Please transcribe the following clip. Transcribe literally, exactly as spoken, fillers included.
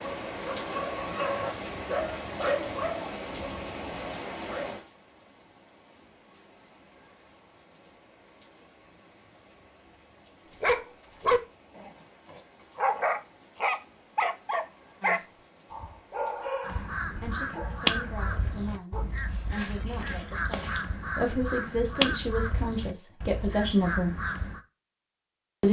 And she kept very wise of her mind, and would not let the flesh, of whose existence she was conscious, get possession of her.